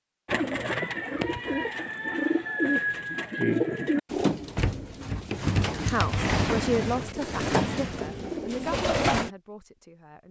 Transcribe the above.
house, where she had lost her sack of slipper, and the governess had brought it to her